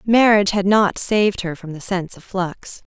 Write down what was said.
Marriage had not saved her from the sense of flux.